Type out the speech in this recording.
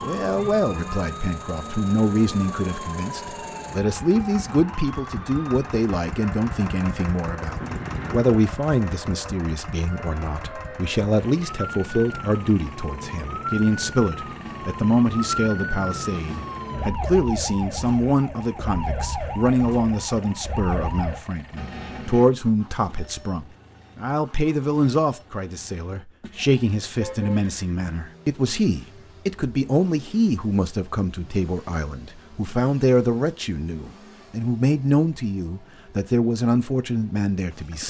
Well, well, replied Pencroft, whom no reasoning could have convinced. Let us leave these good people to do what they like and don't think anything more about it. Whether we find this mysterious being or not, we shall at least have fulfilled our duty towards him. Gideon Spilett, at the moment he scaled the palisade, had clearly seen some one of the convicts running along the southern spur of Mount Franklin, towards whom Top had sprung. "I'll pay the villains off," cried the sailor, shaking his fist in a menacing manner. It was he. It could be only he who must have come to Tabor Island, who found there the wretch you knew, and who made known to you that there was an unfortunate man there to be saved.